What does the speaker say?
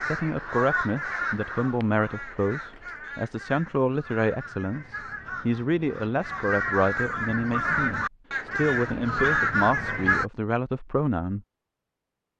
setting up correctness in that humble merit of prose as the central literary excellence, he is really a less correct writer than he may seem, still with an imperfect mastery of the relative pronoun.